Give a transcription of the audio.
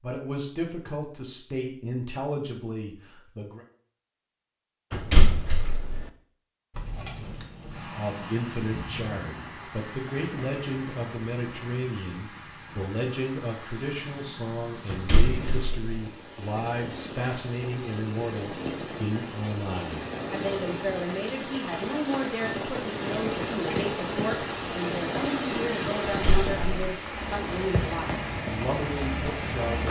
but it was difficult to state intelligibly the ground of infinite charity. But the great legend of the Mediterranean, the legend of traditional song and rave history, lives fascinating and immortal in Oman. And then when Pharaoh made it, he had no more dared to put his nose between the gates of port than their own deer to go around yonder and live hunting wild. A lovely book job.